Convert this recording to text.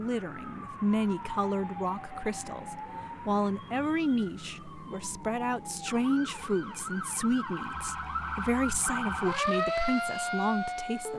glittering with many colored rock crystals, while in every niche were spread out strange fruits and sweetmeats, the very sight of which made the princess long to taste them.